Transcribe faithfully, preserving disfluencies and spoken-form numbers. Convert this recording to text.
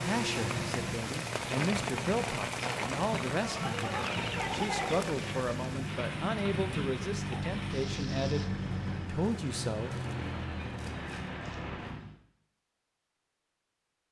Asher, said Betty, and Mister Philpott, and all the rest of them. She struggled for a moment, but unable to resist the temptation, added, "Told you so."